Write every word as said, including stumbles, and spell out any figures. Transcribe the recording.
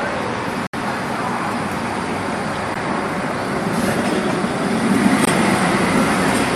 (no speech)